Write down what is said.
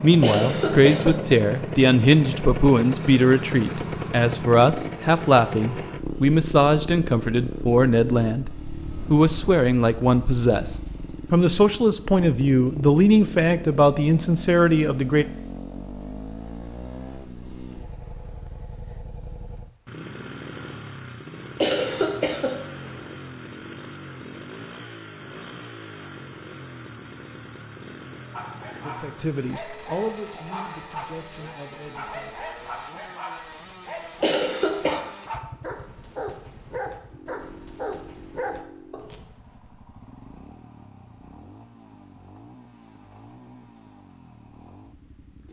Meanwhile, crazed with terror, the unhinged Papuans beat a retreat. As for us, half laughing, we massaged and comforted poor Ned Land, who was swearing like one possessed. From the socialist point of view, the leading fact about the insincerity of the great activities, all of which lead the suggestion of